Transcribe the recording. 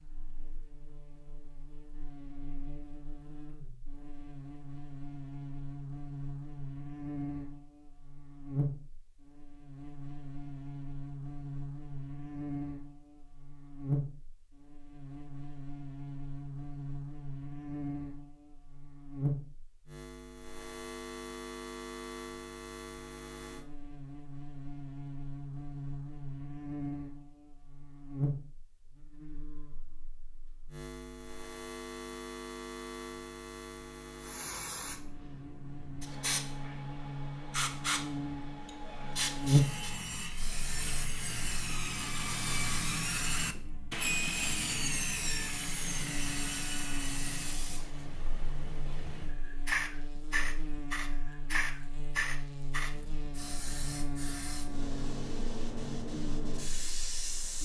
(no speech)